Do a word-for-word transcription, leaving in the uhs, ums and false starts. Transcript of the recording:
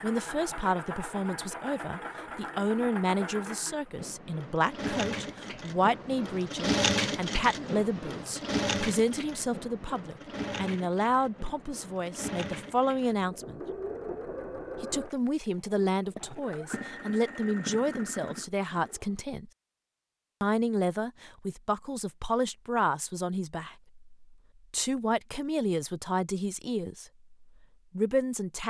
When the first part of the performance was over, the owner and manager of the circus, in a black coat, white knee breeches and patent leather boots, presented himself to the public and in a loud, pompous voice made the following announcement. He took them with him to the land of toys and let them enjoy themselves to their heart's content. Shining leather with buckles of polished brass was on his back. Two white camellias were tied to his ears. Ribbons and tags